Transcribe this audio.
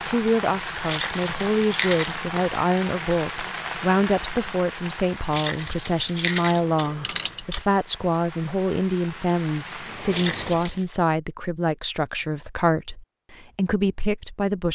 2-wheeled ox carts made wholly of wood, without iron or bolt, wound up to the fort from St. Paul in processions a mile long, with fat squaws and whole Indian families sitting squat inside the crib-like structure of the cart, and could be picked by the bush